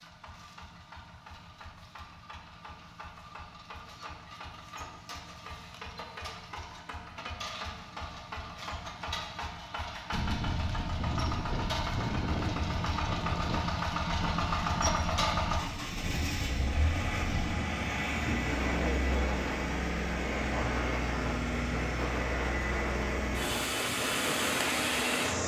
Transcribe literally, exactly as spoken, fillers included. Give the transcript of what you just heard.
(no speech)